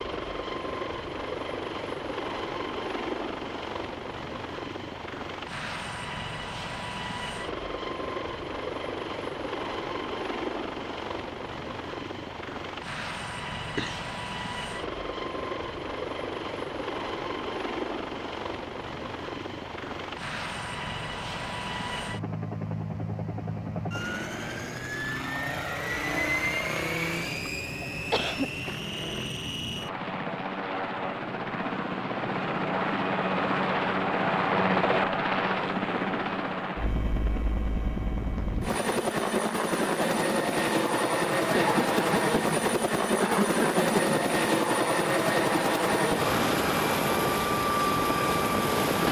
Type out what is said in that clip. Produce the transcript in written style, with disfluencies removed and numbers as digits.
(no speech)